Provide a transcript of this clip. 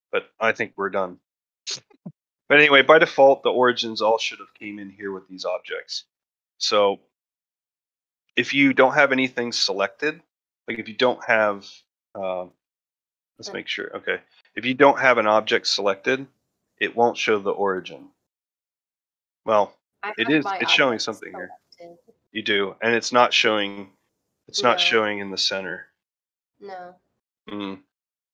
but I think we're done. But anyway, by default, the origins all should have came in here with these objects. So if you don't have anything selected, like if you don't have, let's make sure, okay. If you don't have an object selected, it won't show the origin. Well, it's showing something here. You do, and it's not showing, not showing in the center. No.